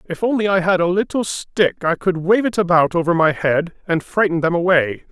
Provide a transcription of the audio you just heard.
If only I had a little stick, I could wave it about over my head and frighten them away.